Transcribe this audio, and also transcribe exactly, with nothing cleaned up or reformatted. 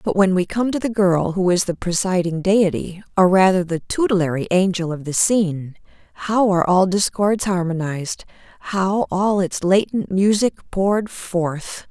But when we come to the girl who is the presiding deity, or rather the tutelary angel of the scene, how are all discords harmonized? How all its latent music poured forth?